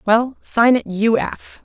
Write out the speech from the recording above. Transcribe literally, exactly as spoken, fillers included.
Well, sign it U F.